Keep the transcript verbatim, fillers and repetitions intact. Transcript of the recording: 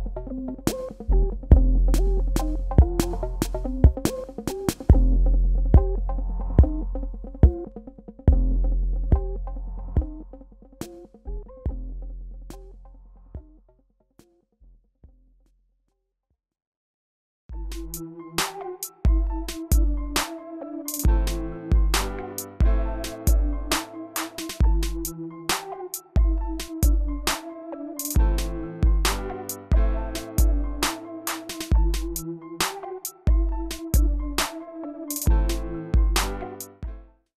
(no speech)